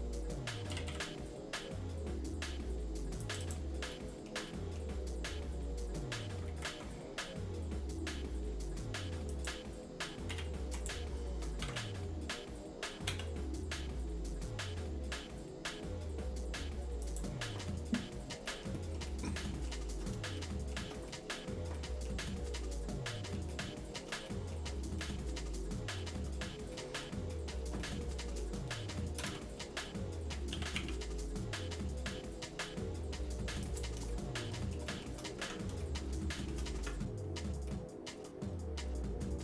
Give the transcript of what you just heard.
(no speech)